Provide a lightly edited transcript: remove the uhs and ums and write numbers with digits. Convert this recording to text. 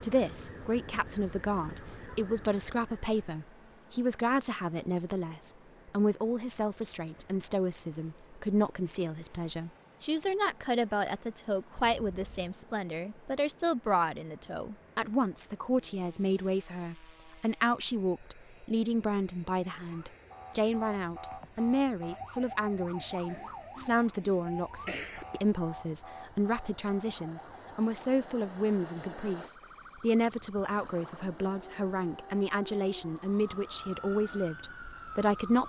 To this great captain of the guard it was but a scrap of paper. He was glad to have it nevertheless, and with all his self-restraint and stoicism could not conceal his pleasure. Shoes are not cut about at the toe quite with the same splendor, but are still broad in the toe. At once the courtiers made way for her, and out she walked, leading Brandon by the hand. Jane ran out, and Mary, full of anger and shame, slammed the door and locked it. Impulses and rapid transitions, and were so full of whims and caprice, the inevitable outgrowth of her blood, her rank, and the adulation amid which she had always lived, that I could not